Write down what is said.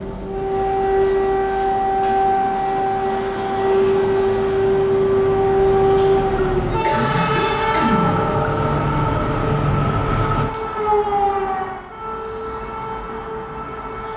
(no speech)